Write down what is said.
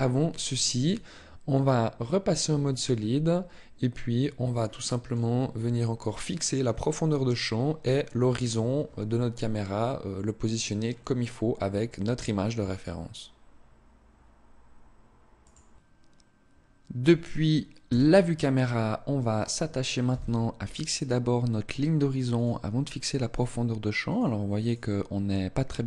avons ceci. On va repasser en mode solide et puis on va tout simplement venir encore fixer la profondeur de champ et l'horizon de notre caméra, le positionner comme il faut avec notre image de référence. Depuis la vue caméra, on va s'attacher maintenant à fixer d'abord notre ligne d'horizon avant de fixer la profondeur de champ. Alors vous voyez qu'on n'est pas très